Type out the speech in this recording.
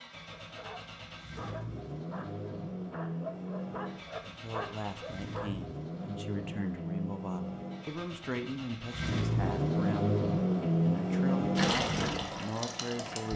Until at last night came, and she returned to Rainbow Bottom. Abram straightened and touched his hat around, and a trim military salute